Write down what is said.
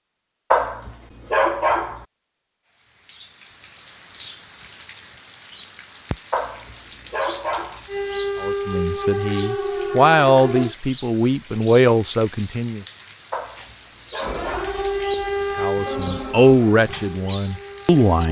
said he, why all these people weep and wail so continuously? Howison, O wretched one,